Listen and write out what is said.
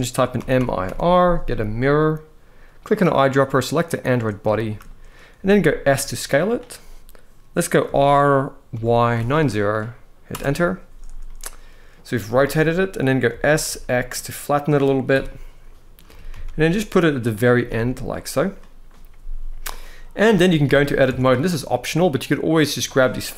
Just type in MIR, get a mirror, click on an eyedropper, select the Android body, and then go S to scale it. Let's go RY90, hit enter. So we've rotated it, and then go SX to flatten it a little bit. And then just put it at the very end like so. And then you can go into edit mode, and this is optional, but you could always just grab these